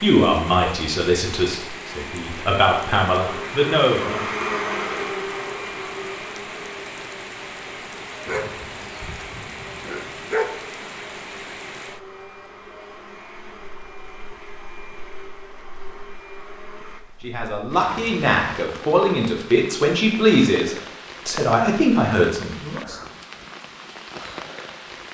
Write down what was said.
You are mighty solicitous, said he, about Pamela, but no. She has a lucky knack of falling into fits when she pleases, said I. I think I heard some noise.